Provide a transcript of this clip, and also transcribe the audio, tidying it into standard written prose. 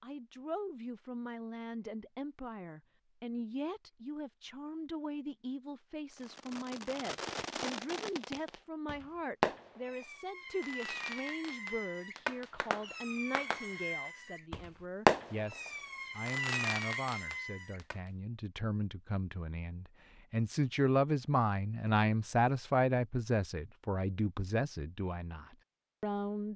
I drove you from my land and empire, and yet you have charmed away the evil faces from my bed, and driven death from my heart. There is said to be a strange bird here called a nightingale, said the Emperor. Yes, I am the man of honor, said D'Artagnan, determined to come to an end. And since your love is mine, and I am satisfied I possess it, for I do possess it, do I not? Round